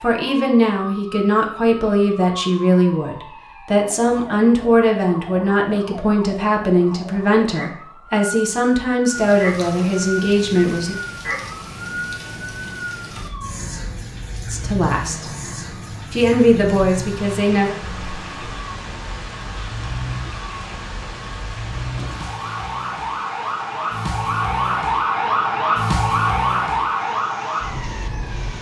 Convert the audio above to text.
For even now he could not quite believe that she really would, that some untoward event would not make a point of happening to prevent her, as he sometimes doubted whether his engagement was to last. She envied the boys because they never...